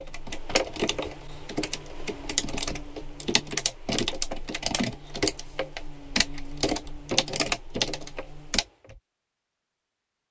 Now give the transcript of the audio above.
(no speech)